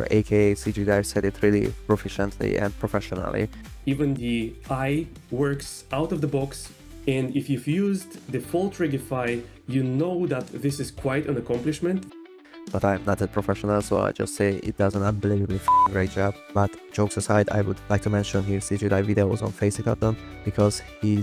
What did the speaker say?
aka CG guy said it really proficiently and professionally. Even the eye works out of the box, and if you've used the full Trigify, you know that this is quite an accomplishment. But I'm not a professional, so I just say it does an unbelievably great job. But jokes aside, I would like to mention his CGI videos on Faceacadon, because he's